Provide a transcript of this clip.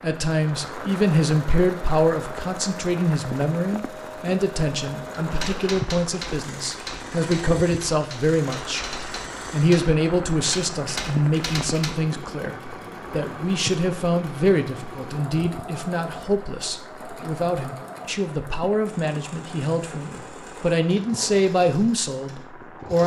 At times, even his impaired power of concentrating his memory and attention on particular points of business has recovered itself very much, and he has been able to assist us in making some things clear that we should have found very difficult indeed, if not hopeless, without him. Issue of the power of management he held from me, but I needn't say by whom sold,